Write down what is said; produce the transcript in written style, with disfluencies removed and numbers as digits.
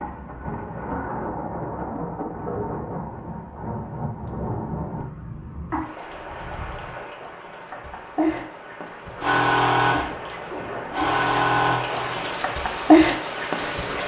(no speech)